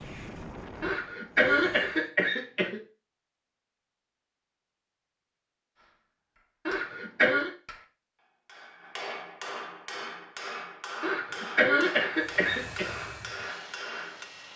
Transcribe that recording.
(no speech)